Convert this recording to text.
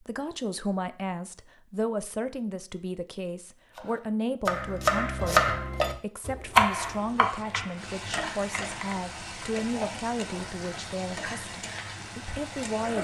The gauchos whom I asked, though asserting this to be the case, were unable to account for it, except from the strong attachment which horses have to any locality to which they are accustomed. Every voyage